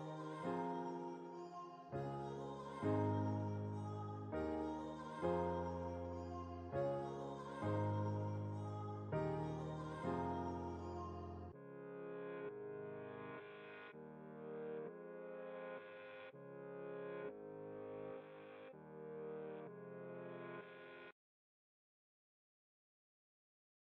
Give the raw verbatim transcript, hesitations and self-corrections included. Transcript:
(no speech)